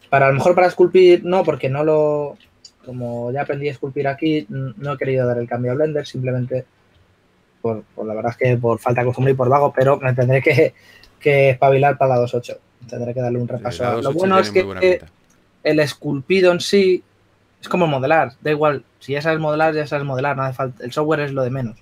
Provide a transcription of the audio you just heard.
A lo mejor para esculpir no, porque no lo... Como ya aprendí a esculpir aquí, no he querido dar el cambio a Blender, simplemente por la verdad es que por falta de costumbre y por vago, pero me tendré que espabilar para la 2.8. Tendré que darle un repaso. Sí, lo bueno es que el esculpido en sí es como modelar. Da igual, si ya sabes modelar, no hace falta. El software es lo de menos.